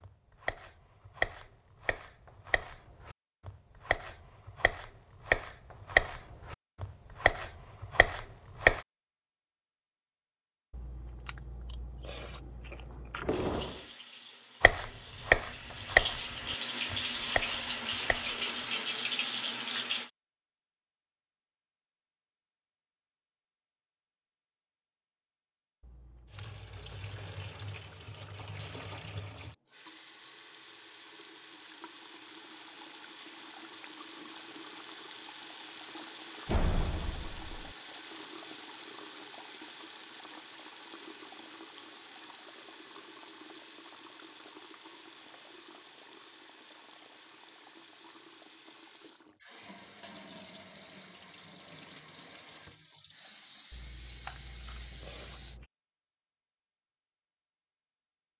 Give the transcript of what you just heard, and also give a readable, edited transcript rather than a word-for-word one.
(no speech)